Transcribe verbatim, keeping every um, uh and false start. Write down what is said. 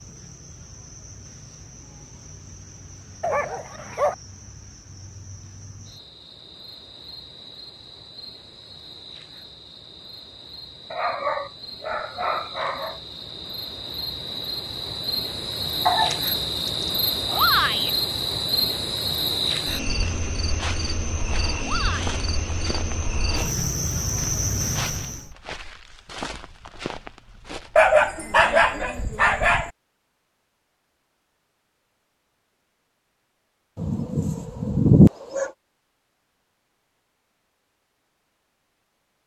(no speech)